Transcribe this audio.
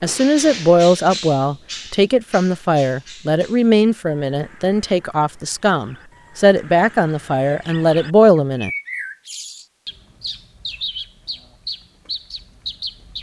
As soon as it boils up well, take it from the fire, let it remain for a minute, then take off the scum. Set it back on the fire and let it boil a minute.